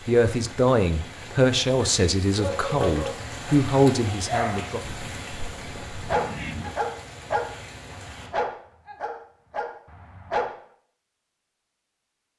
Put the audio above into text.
The earth is dying. Herschel says it is of cold. Who holds in his hand the drop?